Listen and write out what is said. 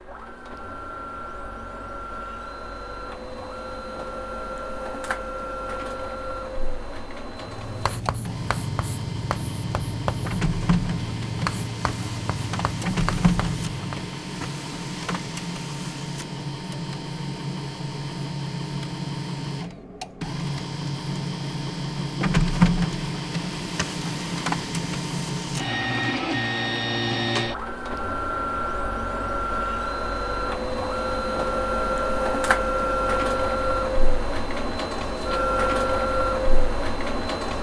(no speech)